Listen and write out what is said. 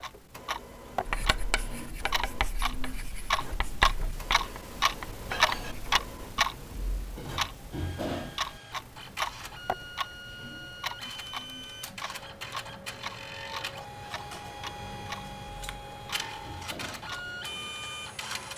(no speech)